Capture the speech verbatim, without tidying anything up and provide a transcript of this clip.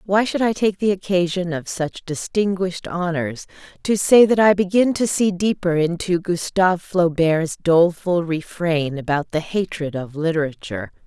Why should I take the occasion of such distinguished honors to say that I begin to see deeper into Gustave Flaubert's doleful refrain about the hatred of literature?